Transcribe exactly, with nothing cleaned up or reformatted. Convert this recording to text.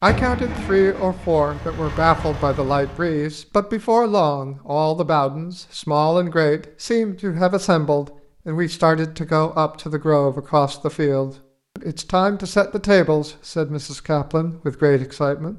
I counted three or four that were baffled by the light breeze, but before long all the Bowdens, small and great, seemed to have assembled, and we started to go up to the grove across the field. "It's time to set the tables," said Missus Kaplan with great excitement.